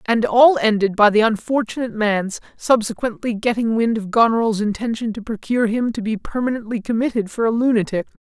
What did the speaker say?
and all ended by the unfortunate man's subsequently getting wind of Goneril's intention to procure him to be permanently committed for a lunatic.